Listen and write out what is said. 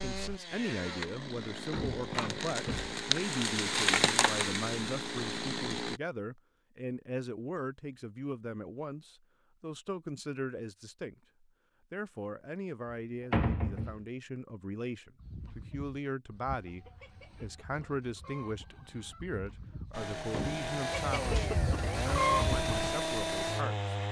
since any idea, whether simple or complex, may be the occasion why the mind thus brings peoples together, and as it were takes a view of them at once, though still considered as distinct. Therefore, any of our ideas may be the foundation of relation, peculiar to body, as contradistinguished to spirit, are the cohesion of solids, not inseparable parts.